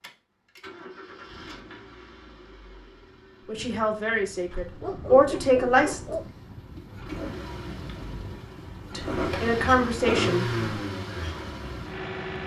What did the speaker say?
which he held very sacred, or to take a license in a conversation